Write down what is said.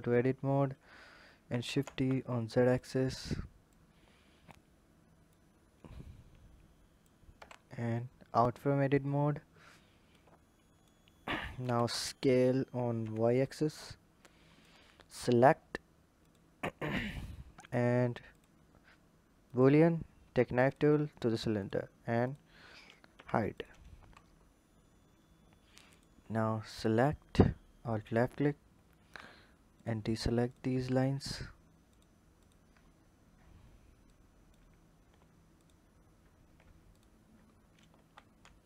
to edit mode and Shift T on Z axis, and out from edit mode. Now scale on Y axis, select and Boolean, take knife tool to the cylinder and hide. Now select, Alt left click and deselect these lines.